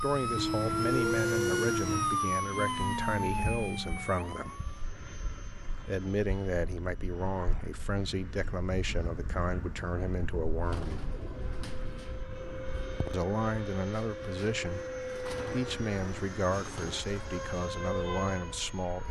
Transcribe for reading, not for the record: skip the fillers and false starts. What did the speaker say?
During this halt, many men in the regiment began erecting tiny hills in front of them. Admitting that he might be wrong, a frenzied declamation of the kind would turn him into a worm. Aligned in another position, each man's regard for his safety caused another line of small